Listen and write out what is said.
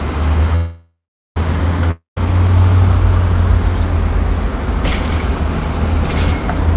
(no speech)